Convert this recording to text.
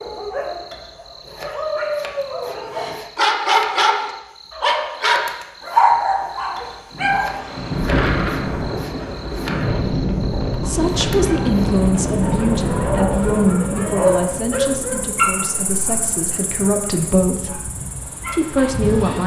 Such was the influence of beauty at Rome before the licentious intercourse of the sexes had corrupted both. He first knew what